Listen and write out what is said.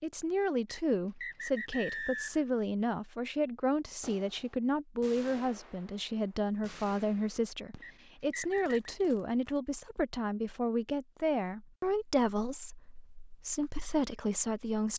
"It's nearly 2," said Kate, but civilly enough, for she had grown to see that she could not bully her husband as she had done her father and her sister. "It's nearly 2, and it will be supper time before we get there." "Very devils!" sympathetically sighed the Youngster.